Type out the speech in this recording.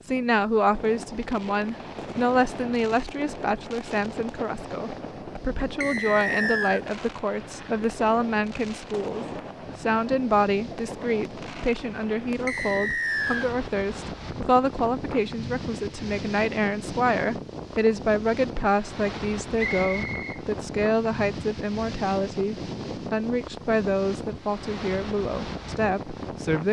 See now who offers to become one, no less than the illustrious Bachelor Samson Carrasco, a perpetual joy and delight of the courts of the Salamancan schools. Sound in body, discreet, patient under heat or cold, hunger or thirst, with all the qualifications requisite to make a knight-errant squire, it is by rugged paths like these they go, that scale the heights of immortality, unreached by those that falter here below. Step. Serve